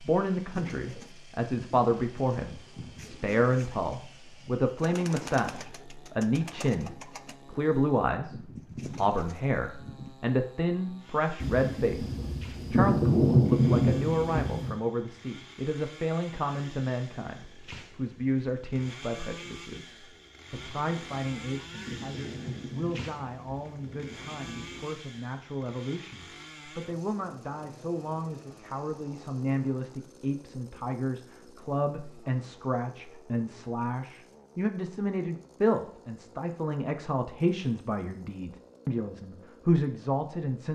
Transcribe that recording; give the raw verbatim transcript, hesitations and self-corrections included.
born in the country, as his father before him, spare and tall, with a flaming mustache, a neat chin, clear blue eyes, auburn hair, and a thin, fresh red face. Charles Gould looked like a new arrival from over the sea. It is a failing common to mankind, whose views are tinged by prejudices. The prize-fighting apes and tigers will die all in good time in the course of natural evolution. But they will not die so long as the cowardly, somnambulistic apes and tigers club and scratch and slash. You have disseminated filth and stifling exhaltations by your deeds. Whose exalted and